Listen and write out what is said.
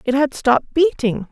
It had stopped beating.